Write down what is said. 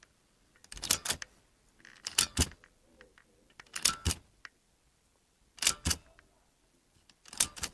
(no speech)